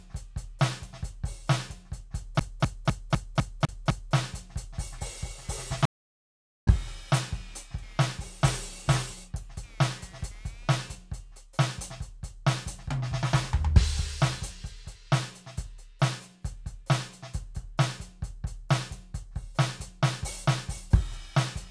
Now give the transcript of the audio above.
(no speech)